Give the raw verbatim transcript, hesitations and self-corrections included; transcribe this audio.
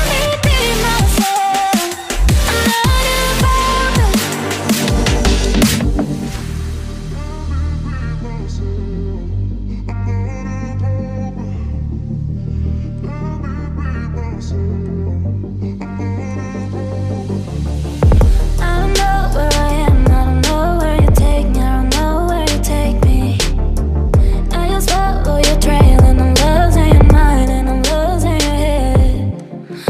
(no speech)